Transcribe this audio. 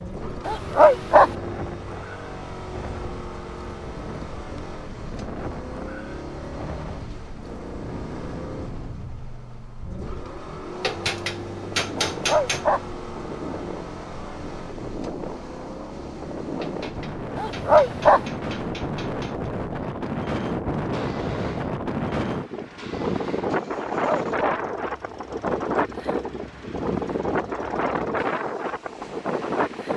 (no speech)